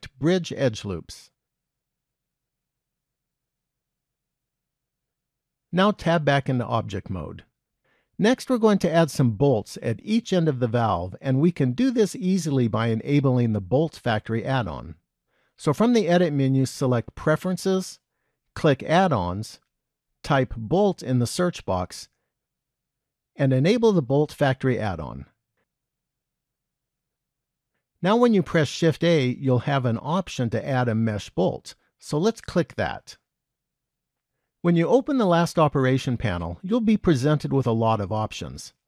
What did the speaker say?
Select Bridge Edge Loops. Now tab back into object mode. Next, we're going to add some bolts at each end of the valve, and we can do this easily by enabling the Bolt Factory add-on. So from the Edit menu, select Preferences, click Add-ons, type Bolt in the search box, and enable the Bolt Factory add-on. Now when you press Shift-A, you'll have an option to add a mesh bolt, so let's click that. When you open the last operation panel, you'll be presented with a lot of options.